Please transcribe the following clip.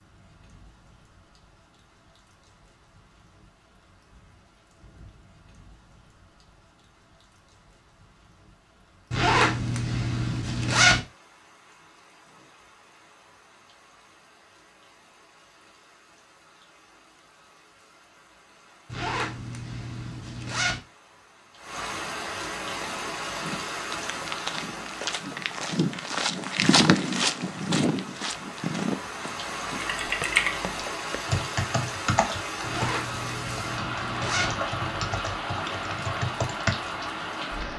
(no speech)